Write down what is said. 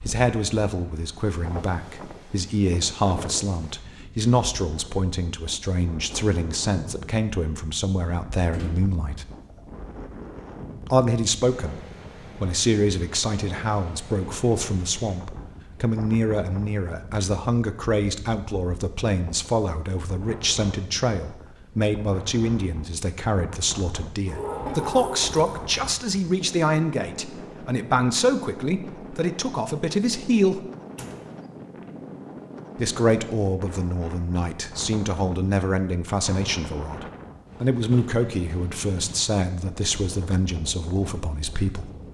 His head was level with his quivering back, his ears half aslant, his nostrils pointing to a strange, thrilling scent that came to him from somewhere out there in the moonlight. Hardly had he spoken, when a series of excited howls broke forth from the swamp, coming nearer and nearer as the hunger-crazed outlaw of the plains followed over the rich-scented trail made by the two Indians as they carried the slaughtered deer. The clock struck just as he reached the iron gate, and it banged so quickly that it took off a bit of his heel. This great orb of the northern night seemed to hold a never-ending fascination for Rod, and it was Mukoki who had first said that this was the vengeance of Wolf upon his people.